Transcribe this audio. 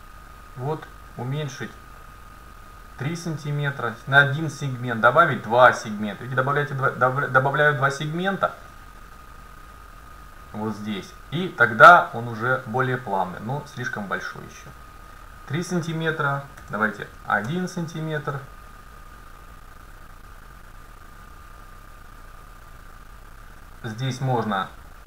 Вот уменьшить 3 сантиметра на 1 сегмент, добавить 2 сегмента. Добавляю 2 сегмента вот здесь, и тогда он уже более плавный, но слишком большой еще. 3 сантиметра, давайте 1 сантиметр. Здесь можно